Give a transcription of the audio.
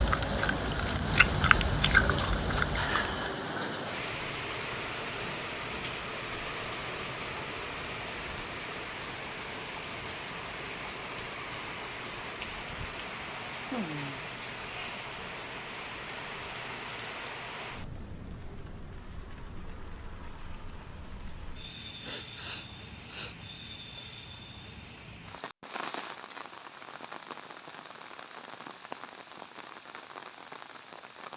(no speech)